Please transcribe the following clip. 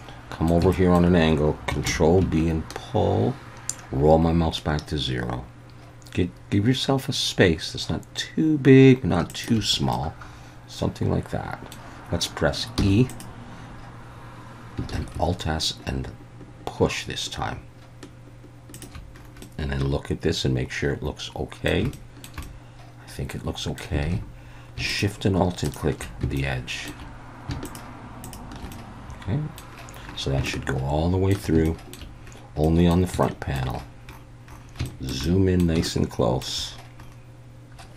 Come over here on an angle, Control B and pull, roll my mouse back to 0. Give yourself a space that's not too big, not too small. Something like that. Let's press E and Alt-S and push this time. And then look at this and make sure it looks okay. I think it looks okay. Shift and Alt and click the edge. Okay. So that should go all the way through, only on the front panel. Zoom in nice and close.